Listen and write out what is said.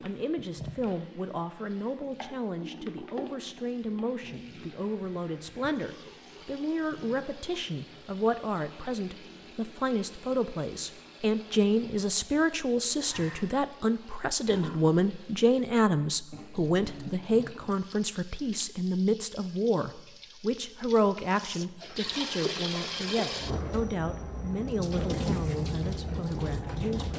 An Imagist film would offer a noble challenge to the overstrained emotion, the overloaded splendor, the mere repetition of what are at present the finest photoplays. Aunt Jane is a spiritual sister to that unprecedented woman, Jane Addams, who went to the Hague Conference for Peace in the midst of war, which heroic action the future will not forget. No doubt many a little town will have its photographic newspaper.